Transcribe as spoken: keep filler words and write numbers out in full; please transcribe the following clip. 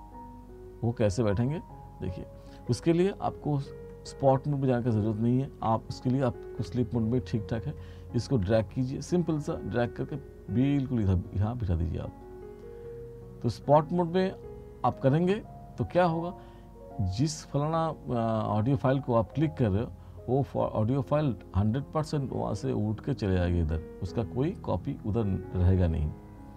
वो कैसे बैठेंगे देखिए। उसके लिए आपको स्पॉट मोड में जाने की ज़रूरत नहीं है, आप उसके लिए आपको स्लीप मोड में ठीक ठाक है। इसको ड्रैग कीजिए, सिंपल सा ड्रैग करके बिल्कुल इधर यहाँ बिठा दीजिए आप। तो स्पॉट मोड में आप करेंगे तो क्या होगा, जिस फलाना ऑडियो फाइल को आप क्लिक कर रहे हो वो ऑडियो फाइल हंड्रेड परसेंट वहाँ से उठ के चले जाएगी इधर, उसका कोई कॉपी उधर रहेगा नहीं।